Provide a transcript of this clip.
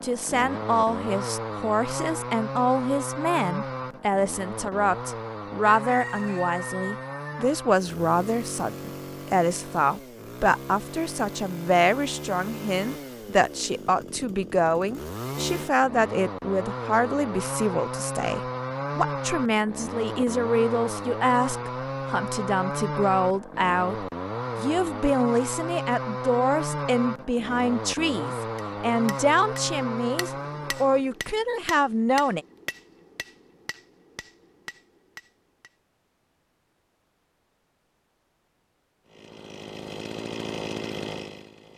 to send all his horses and all his men, Alice interrupted, rather unwisely. This was rather sudden, Alice thought, but after such a very strong hint that she ought to be going, she felt that it would hardly be civil to stay. "What tremendously easy riddles you ask," Humpty Dumpty growled out. "You've been listening at doors and behind trees and down chimneys, or you couldn't have known it."